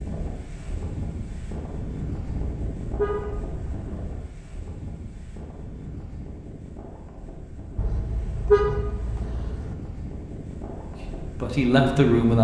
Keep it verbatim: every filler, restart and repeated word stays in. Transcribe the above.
But he left the room without